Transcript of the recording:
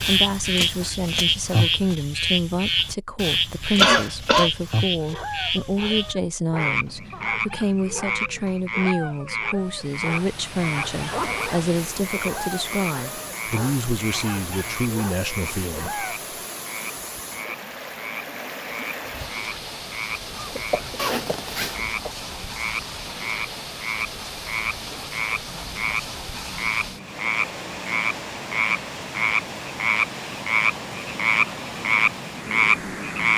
ambassadors were sent into several kingdoms to invite to court the princes, both of Gaul and all the adjacent islands, who came with such a train of mules, horses, and rich furniture as it is difficult to describe. The news was received with truly national feeling.